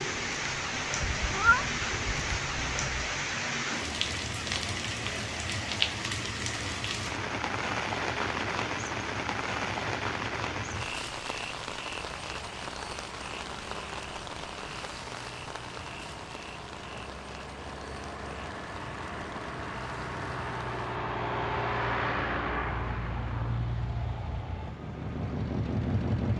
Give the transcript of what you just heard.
(no speech)